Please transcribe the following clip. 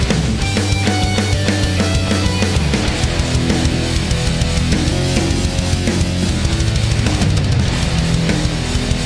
(no speech)